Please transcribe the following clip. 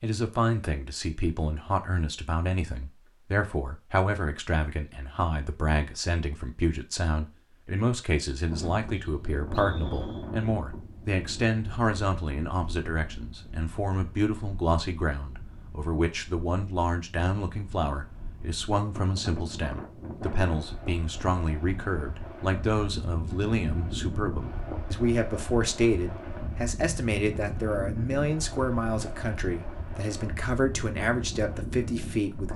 It is a fine thing to see people in hot earnest about anything. Therefore, however extravagant and high the brag ascending from Puget Sound, in most cases it is likely to appear pardonable, and more. They extend horizontally in opposite directions, and form a beautiful glossy ground, over which the one large down-looking flower is swung from a simple stem, the petals being strongly recurved, like those of Lilium superbum. As we have before stated, has estimated that there are 1 million square miles of country that has been covered to an average depth of 50 feet with